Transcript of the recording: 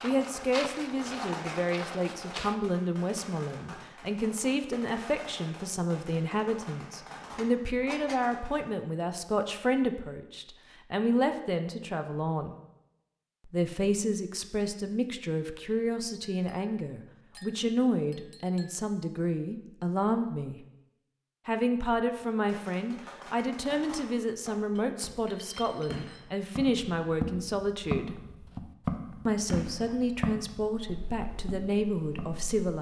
We had scarcely visited the various lakes of Cumberland and Westmoreland, and conceived an affection for some of the inhabitants, when the period of our appointment with our Scotch friend approached, and we left them to travel on. Their faces expressed a mixture of curiosity and anger, which annoyed, and in some degree, alarmed me. Having parted from my friend, I determined to visit some remote spot of Scotland and finish my work in solitude. Myself suddenly transported back to the neighbourhood of civilization.